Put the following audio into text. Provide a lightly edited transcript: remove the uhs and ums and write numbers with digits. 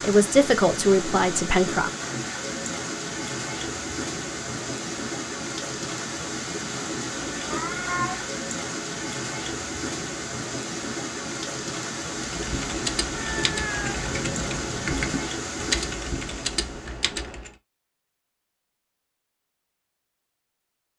It was difficult to reply to Pencroft.